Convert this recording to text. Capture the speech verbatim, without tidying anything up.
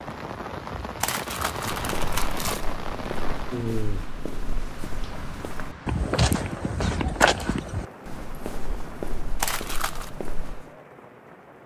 Mm.